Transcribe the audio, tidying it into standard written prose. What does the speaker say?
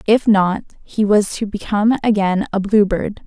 If not, he was to become again a bluebird.